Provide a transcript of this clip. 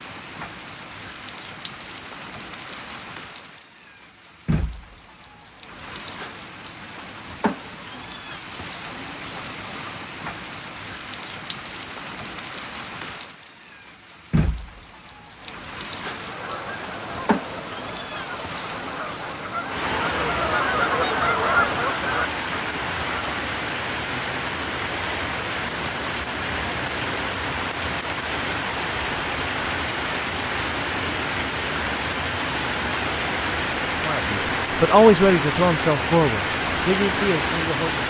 But always ready to throw himself forward. Dignity is the